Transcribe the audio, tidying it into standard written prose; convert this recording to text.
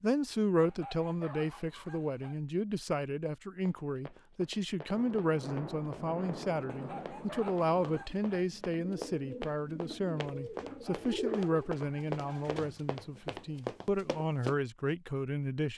Then Sue wrote to tell him the day fixed for the wedding, and Jude decided, after inquiry, that she should come into residence on the following Saturday, which would allow of a 10-day stay in the city prior to the ceremony, sufficiently representing a nominal residence of 15. Put on her his greatcoat in addition.